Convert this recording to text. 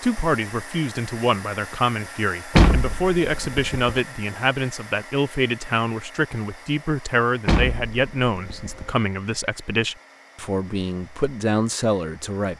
Two parties were fused into one by their common fury, and before the exhibition of it, the inhabitants of that ill-fated town were stricken with deeper terror than they had yet known since the coming of this expedition. For being put down cellar to ripe